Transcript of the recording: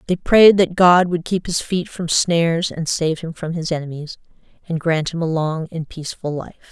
They prayed that God would keep his feet from snares and save him from his enemies, and grant him a long and peaceful life.